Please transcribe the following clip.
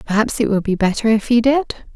Perhaps it would be better if you did?